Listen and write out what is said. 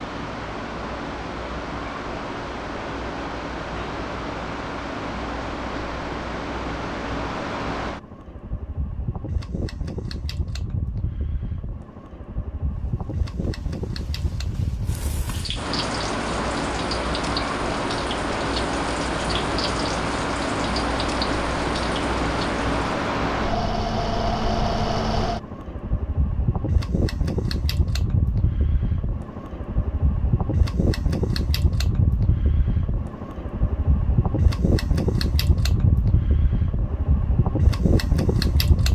(no speech)